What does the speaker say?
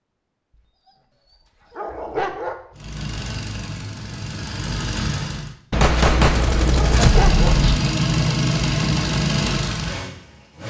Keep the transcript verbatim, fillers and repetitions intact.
(no speech)